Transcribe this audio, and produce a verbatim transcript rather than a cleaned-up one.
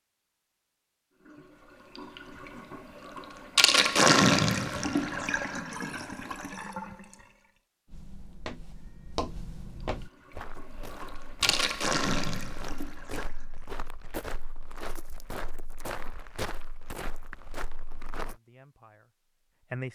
Empire, and they